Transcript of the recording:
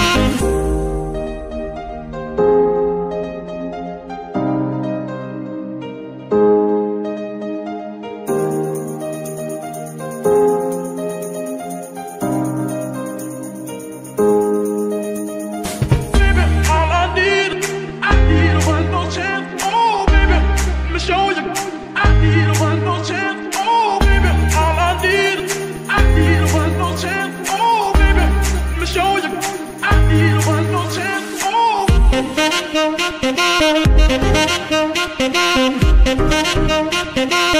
(no speech)